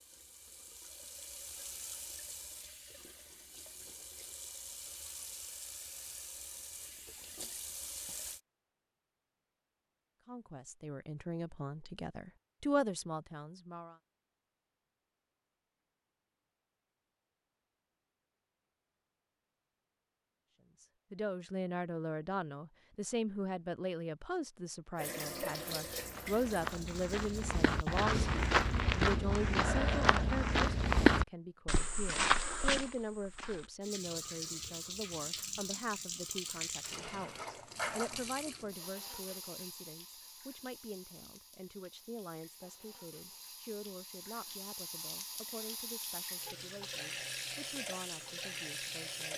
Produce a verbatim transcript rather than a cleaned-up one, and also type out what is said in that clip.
Conquest they were entering upon together. Two other small towns, Mauron the Doge Leonardo Loredano, the same who had but lately opposed the surprising Padua, rose up and delivered in the Senate a long speech, in which only the essential and characteristic points can be quoted here. He rated the number of troops and the military details of the war on behalf of the two contracting powers, and it provided for diverse political incidents which might be entailed, and to which the alliance thus concluded should or should not be applicable according to the special stipulations which were drawn up with a view to those